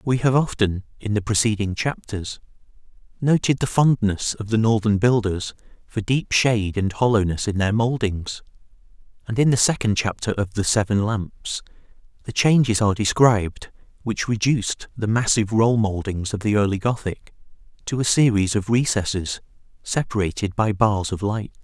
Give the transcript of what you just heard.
We have often, in the preceding chapters, noted the fondness of the northern builders for deep shade and hollowness in their mouldings, and in the second chapter of the 7 Lamps, the changes are described which reduced the massive roll mouldings of the early Gothic to a series of recesses separated by bars of light.